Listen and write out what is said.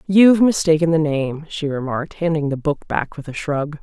"You've mistaken the name," she remarked, handing the book back with a shrug.